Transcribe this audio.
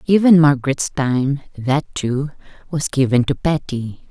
Even Margaret's time, that too, was given to Petty.